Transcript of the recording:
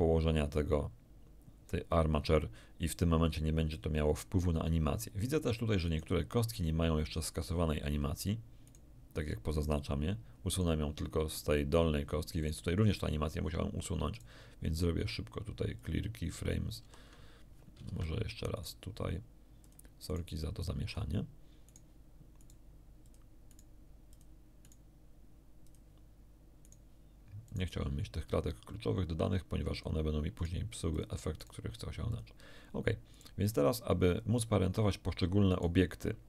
położenia tej armature i w tym momencie nie będzie to miało wpływu na animację. Widzę też tutaj, że niektóre kostki nie mają jeszcze skasowanej animacji, tak jak pozaznaczam je. Usunąłem ją tylko z tej dolnej kostki, więc tutaj również tę animację musiałem usunąć, więc zrobię szybko tutaj clear keyframes. Może jeszcze raz tutaj. Sorki za to zamieszanie. Nie chciałem mieć tych klatek kluczowych dodanych, ponieważ one będą mi później psuły efekt, który chcę osiągnąć. Ok, więc teraz, aby móc parentować poszczególne obiekty